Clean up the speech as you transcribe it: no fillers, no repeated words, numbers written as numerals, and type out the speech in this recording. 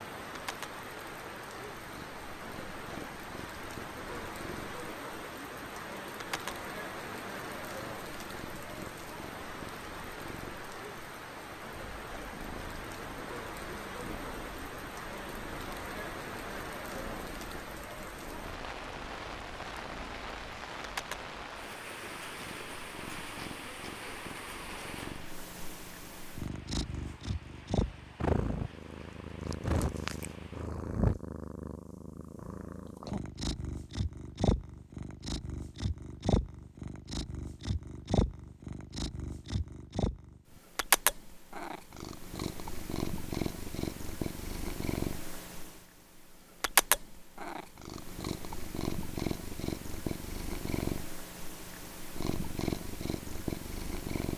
(no speech)